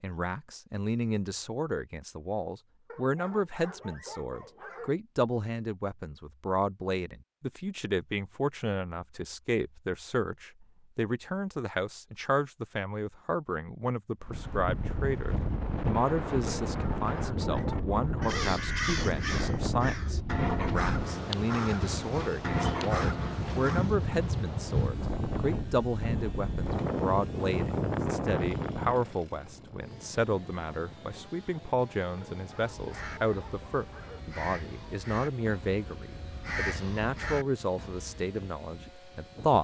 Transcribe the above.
In racks and leaning in disorder against the walls were a number of headsmen's swords, great double-handed weapons with broad blading. The fugitive being fortunate enough to escape their search, they returned to the house and charged the family with harboring one of the proscribed traitors. The modern physicist confines himself to one or perhaps two branches of science. In racks and leaning in disorder against the walls were a number of headsmen's swords, great double-handed weapons with broad blading. The steady, powerful west wind settled the matter by sweeping Paul Jones and his vessels out of the firth. The body is not a mere vagary, but is a natural result of the state of knowledge and thought